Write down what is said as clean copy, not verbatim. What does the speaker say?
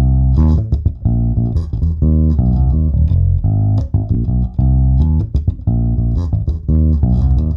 (no speech)